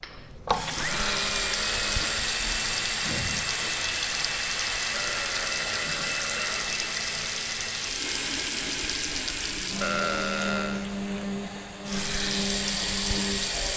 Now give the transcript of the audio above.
(no speech)